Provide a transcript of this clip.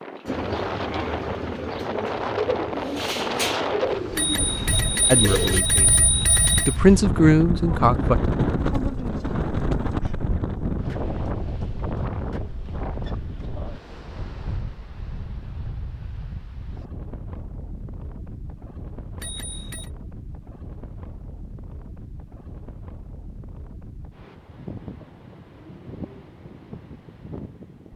Admirably painted. The Prince of Grooms and Cockfucker.